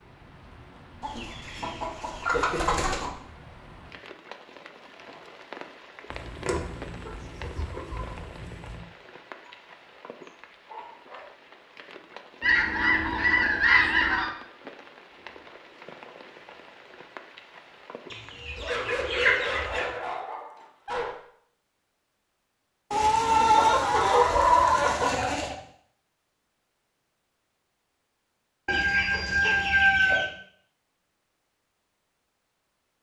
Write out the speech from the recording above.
(no speech)